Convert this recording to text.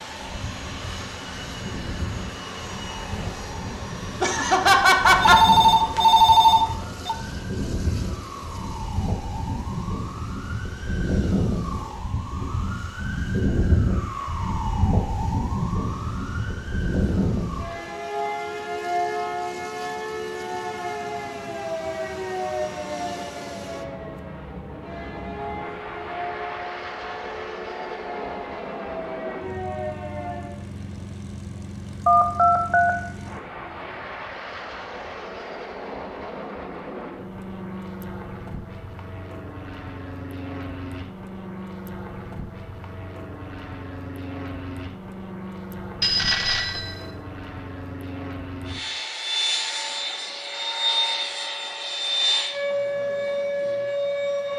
(no speech)